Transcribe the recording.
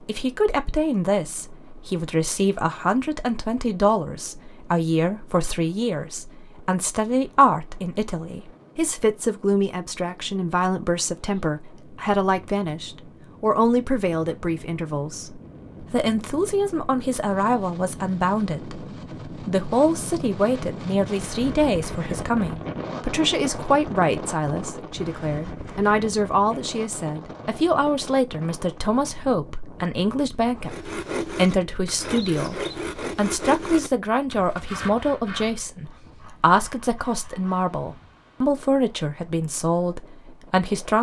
If he could obtain this, he would receive $120 a year for 3 years and study art in Italy. His fits of gloomy abstraction and violent bursts of temper had alike vanished, or only prevailed at brief intervals. The enthusiasm on his arrival was unbounded. The whole city waited nearly 3 days for his coming. "Patricia is quite right, Silas," she declared, "and I deserve all that she has said." A few hours later, Mr. Thomas Hope, an English banker, entered his studio, and struck with the grandeur of his model of Jason, asked the cost in marble. Humble furniture had been sold, and his trunk